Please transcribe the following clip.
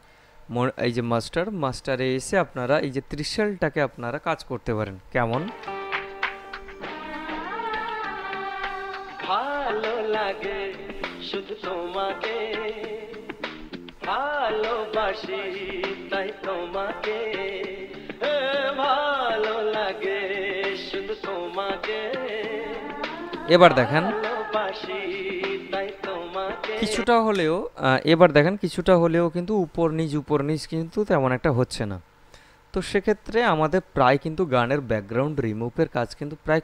এই যে মাস্টারে এসে আপনারা এই যে ত্রিশালটাকে আপনারা কাজ করতে পারেন। কেমন ভালো লাগে শুধু তোমাকে, ভালোবাসি তাই তোমাকে, ভালো লাগে শুধু তোমাকে। এবার দেখেন কিছুটা হলেও কিছুটা হলেও কিন্তু উপর নিচ কিন্তু তেমন একটা হচ্ছে না। তো সেক্ষেত্রে আমাদের প্রায় কিন্তু গানের ব্যাকগ্রাউন্ড রিমুভের কাজ কিন্তু প্রায়